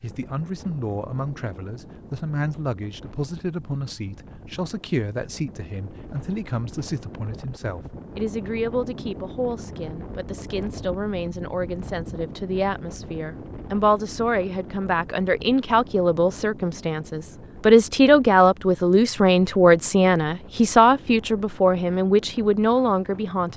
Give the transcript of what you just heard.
is the unwritten law among travellers that a man's luggage deposited upon a seat shall secure that seat to him until he comes to sit upon it himself. It is agreeable to keep a whole skin, but the skin still remains an organ sensitive to the atmosphere. And Baldassare had come back under incalculable circumstances. But as Tito galloped with a loose rein towards Siena, he saw a future before him in which he would no longer be haunted